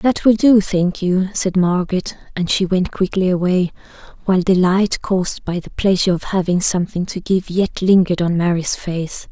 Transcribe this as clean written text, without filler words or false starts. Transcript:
"That will do, thank you," said Margaret, and she went quickly away, while delight caused by the pleasure of having something to give yet lingered on Mary's face.